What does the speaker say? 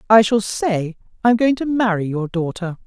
I shall say I'm going to marry your daughter.